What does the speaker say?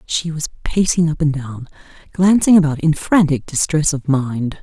She was pacing up and down, glancing about in frantic distress of mind.